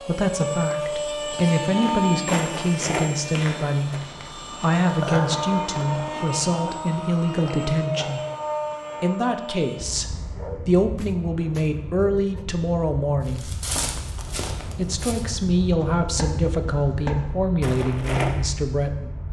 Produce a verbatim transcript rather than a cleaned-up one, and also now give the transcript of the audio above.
But that's a fact, and if anybody's got a case against anybody, I have against you two for assault and illegal detention. In that case, the opening will be made early tomorrow morning. It strikes me you'll have some difficulty in formulating one, Mister Breton.